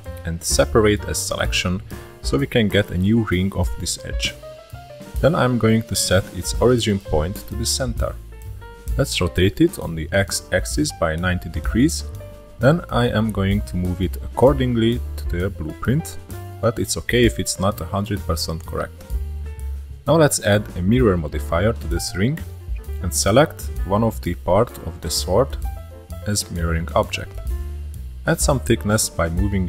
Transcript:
and separate a selection so we can get a new ring of this edge. Then I'm going to set its origin point to the center. Let's rotate it on the x-axis by 90 degrees. Then I am going to move it accordingly to the blueprint, but it's okay if it's not 100% correct. Now let's add a mirror modifier to this ring and select one of the parts of the sword as mirroring object. Add some thickness by moving